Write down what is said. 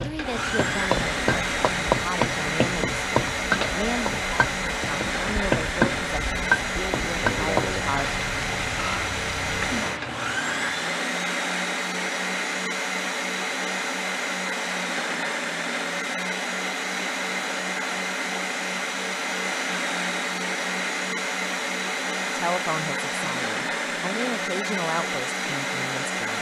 Telephone had subsided. Only an occasional outburst came from the instrument.